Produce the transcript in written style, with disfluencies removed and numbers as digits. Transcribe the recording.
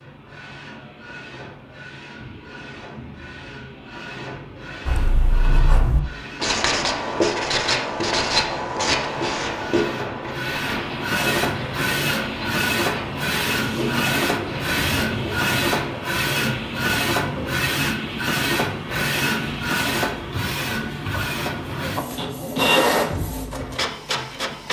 (no speech)